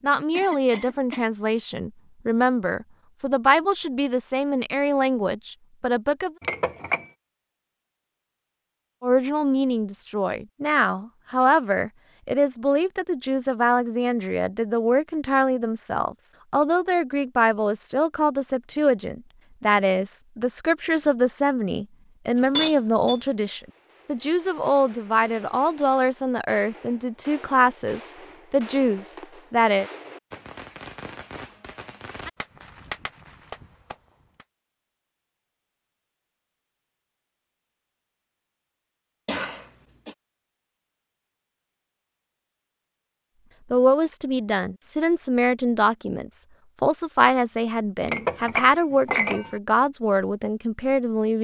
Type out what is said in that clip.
not merely a different translation. Remember, for the Bible should be the same in every language, but a book of original meaning destroyed. Now, however, it is believed that the Jews of Alexandria did the work entirely themselves. Although their Greek Bible is still called the Septuagint, that is, the Scriptures of the 70, in memory of the old tradition. The Jews of old divided all dwellers on the earth into two classes. The Jews, that is, but what was to be done? Hidden Samaritan documents, falsified as they had been, have had a work to do for God's word within comparatively